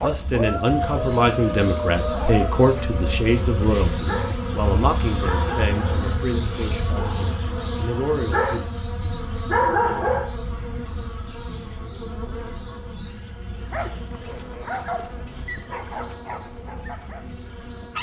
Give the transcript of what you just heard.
Trust in an uncompromising Democrat paying court to the shades of royalty, while a mockingbird sang from a fringe-bush balcony, and an oriole hooted.